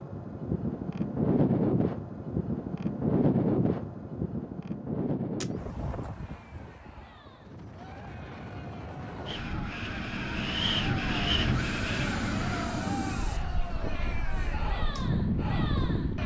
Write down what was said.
(no speech)